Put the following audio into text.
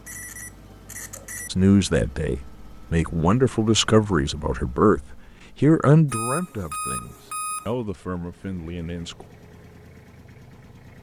News that day. Make wonderful discoveries about her birth. Hear undreamt of things. Now the firm of Findlay & Innscott